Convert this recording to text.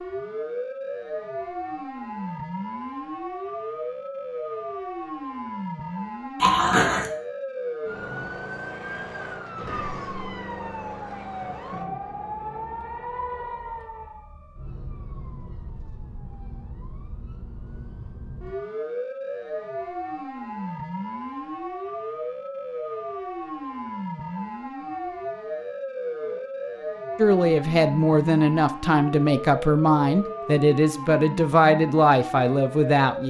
Surely have had more than enough time to make up her mind that it is but a divided life I live without you.